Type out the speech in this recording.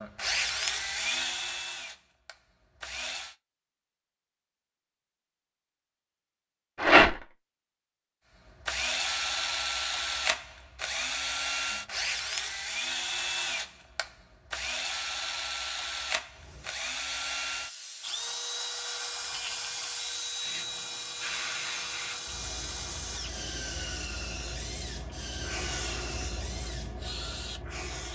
(no speech)